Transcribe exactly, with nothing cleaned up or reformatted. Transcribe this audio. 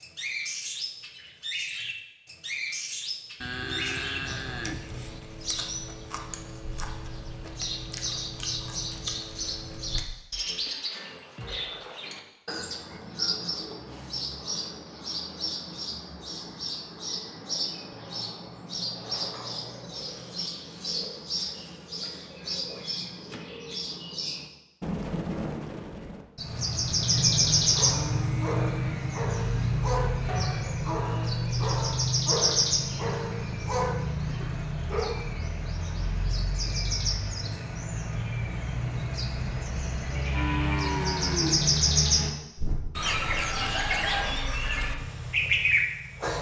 (no speech)